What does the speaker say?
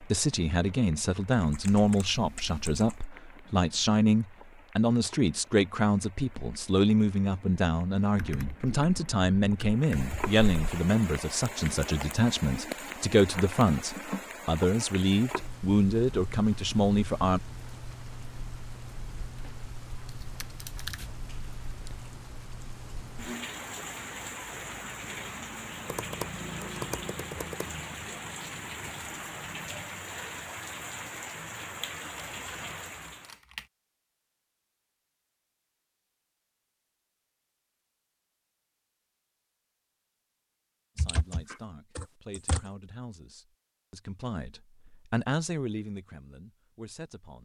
The city had again settled down to normal shop shutters up, lights shining, and on the streets great crowds of people slowly moving up and down and arguing. From time to time men came in, yelling for the members of such and such a detachment to go to the front. Others, relieved, wounded, or coming to Smolny for arms. Lights dark, played to crowded houses. Complied, and as they were leaving the Kremlin, were set upon